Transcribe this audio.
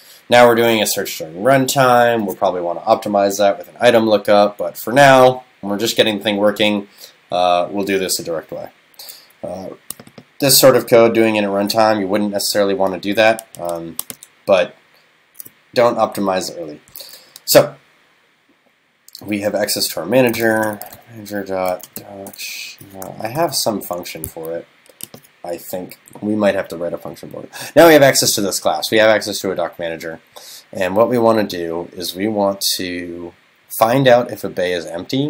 Now we're doing a search during runtime. We'll probably want to optimize that with an item lookup, but for now, when we're just getting the thing working, we'll do this a direct way. This sort of code, doing it at runtime, you wouldn't necessarily want to do that, but don't optimize early. So we have access to our manager. Manager.docs. I have some function for it. I think we might have to write a function for it. Now we have access to this class. We have access to a doc manager, and what we want to do is we want to find out if a bay is empty